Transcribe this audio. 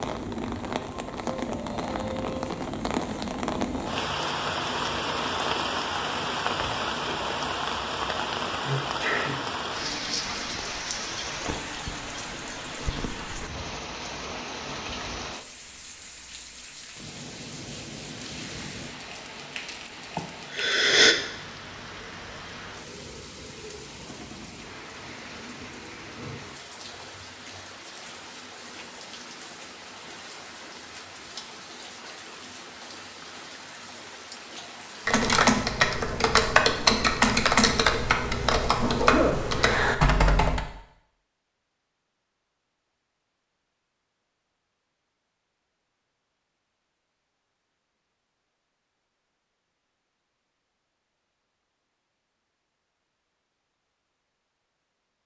(no speech)